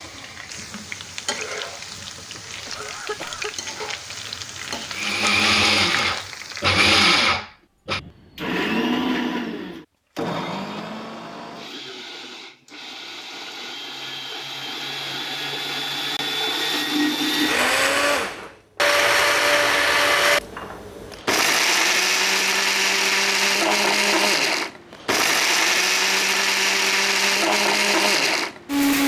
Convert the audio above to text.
(no speech)